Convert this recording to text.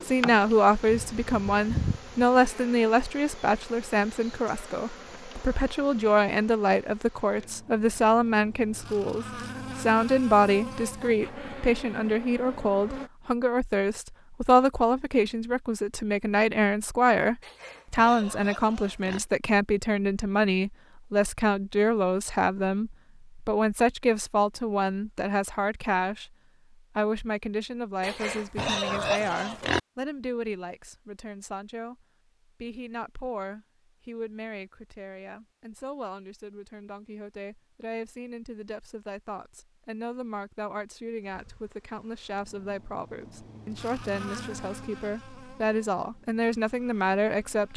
See now who offers to become one. No less than the illustrious Bachelor Samson Carrasco, the perpetual joy and delight of the courts of the Salamancan schools. Sound in body, discreet, patient under heat or cold, hunger or thirst, with all the qualifications requisite to make a knight-errant squire. Talents and accomplishments that can't be turned into money, lest Count Dirlos have them. But when such gifts fall to one that has hard cash, I wish my condition of life was as becoming as they are. Let him do what he likes, returned Sancho. Be he not poor, he would marry Quiteria. And so well understood, returned Don Quixote, that I have seen into the depths of thy thoughts, and know the mark thou art shooting at with the countless shafts of thy proverbs. In short then, mistress housekeeper, that is all, and there is nothing the matter except